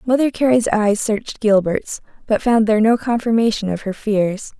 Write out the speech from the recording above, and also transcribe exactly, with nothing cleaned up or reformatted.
Mother Carey's eyes searched Gilbert's, but found there no confirmation of her fears.